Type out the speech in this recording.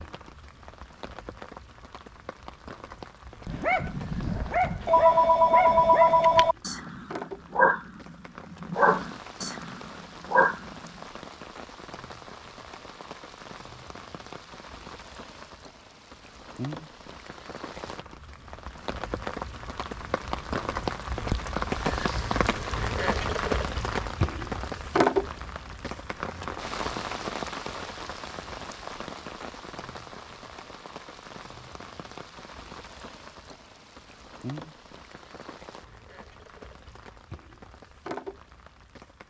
(no speech)